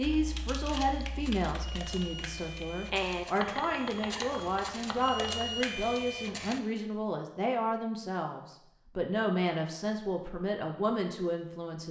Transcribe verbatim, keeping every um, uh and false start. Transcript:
These bristle-headed females, continued the circular, and are trying to make your wives and daughters as rebellious and unreasonable as they are themselves. But no man of sense will permit a woman to influence